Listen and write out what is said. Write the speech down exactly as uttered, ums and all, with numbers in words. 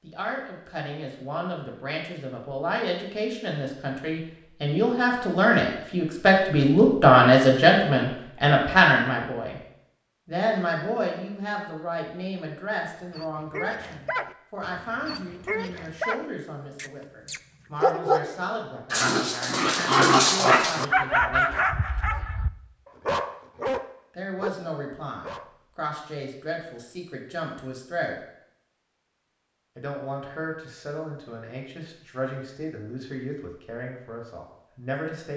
The art of cutting is one of the branches of polite education in this country, and you'll have to learn it if you expect to be looked on as a gentleman and a pattern, my boy." "Then, my boy, you have the right name addressed in the wrong direction, for I found you turning your shoulders on Mister Whipper. Marbles are solid weapons, my guy, nature. There was no reply. Crossjay's dreadful secret jumped to his throat. "I don't want her to settle into an anxious, drudging state and lose her youth with caring for us all, never to stay